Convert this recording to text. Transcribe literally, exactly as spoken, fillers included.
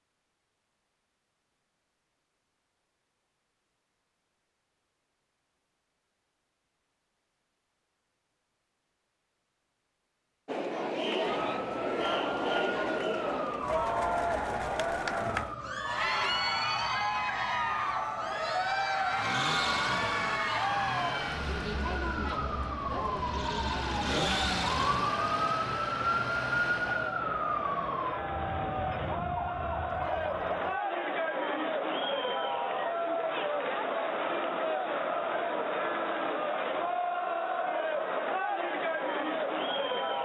(no speech)